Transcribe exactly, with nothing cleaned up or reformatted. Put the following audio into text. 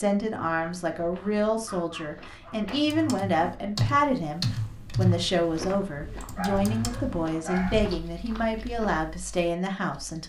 extended arms like a real soldier, and even went up and patted him when the show was over, joining with the boys and begging that he might be allowed to stay in the house until